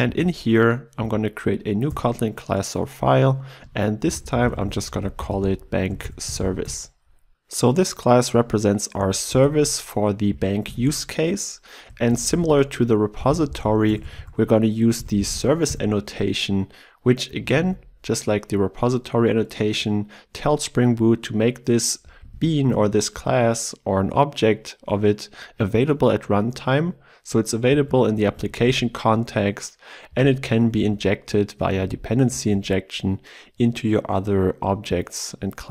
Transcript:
And in here, I'm going to create a new Kotlin class or file. And this time I'm just going to call it bank service. So this class represents our service for the bank use case. And similar to the repository, we're going to use the service annotation, which again, just like the repository annotation, tells Spring Boot to make this bean or this class or an object of it available at runtime. So it's available in the application context, and it can be injected via dependency injection into your other objects and classes.